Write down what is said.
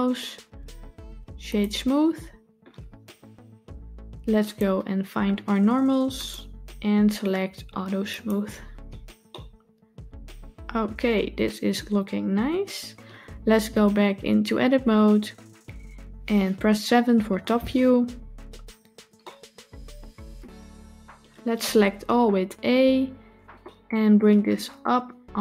shade smooth. Let's go and find our normals and select auto smooth. Okay, this is looking nice. Let's go back into edit mode and press 7 for top view. Let's select all with A and bring this up